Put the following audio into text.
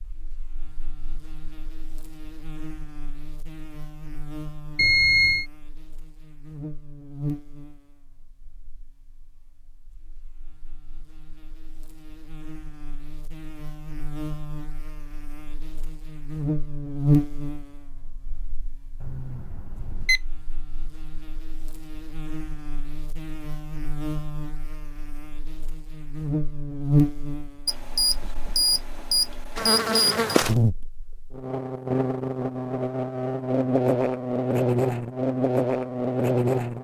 (no speech)